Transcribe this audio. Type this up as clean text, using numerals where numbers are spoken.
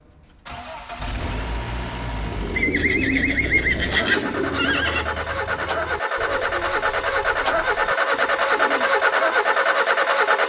(no speech)